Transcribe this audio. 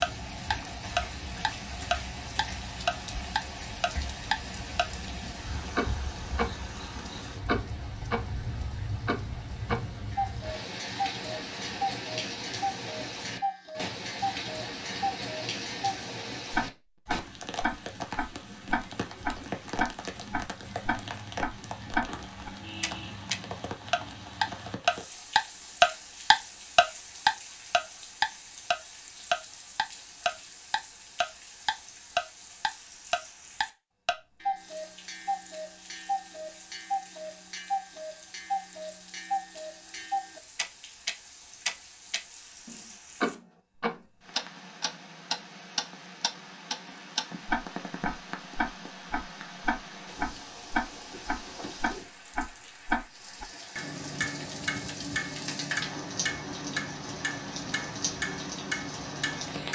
(no speech)